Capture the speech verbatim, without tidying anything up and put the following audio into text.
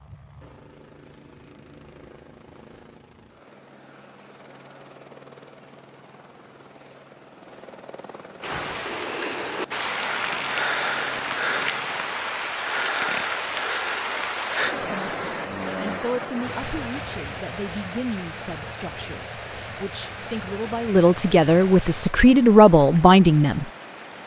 So it's in the upper reaches that they begin these substructures, which sink little by little together with the secreted rubble binding them.